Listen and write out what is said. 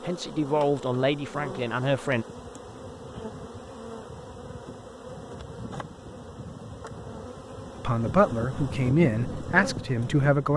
Hence it devolved on Lady Franklin and her friend. Upon the butler, who came in, asked him to have a glass